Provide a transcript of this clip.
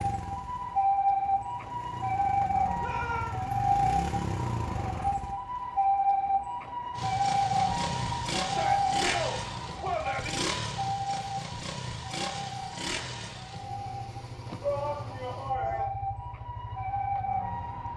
(no speech)